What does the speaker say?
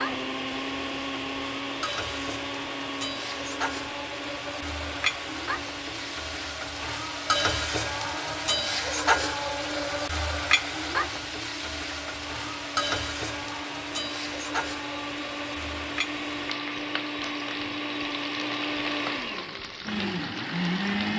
(no speech)